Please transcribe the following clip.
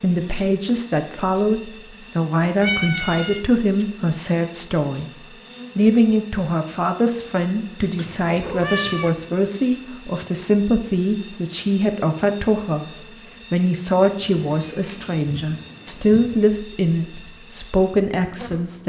In the pages that followed, the writer confided to him her sad story, leaving it to her father's friend to decide whether she was worthy of the sympathy which he had offered to her when he thought she was a stranger. Still lived in it spoken accents